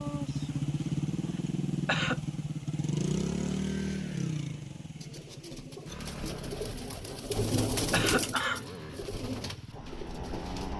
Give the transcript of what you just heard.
(no speech)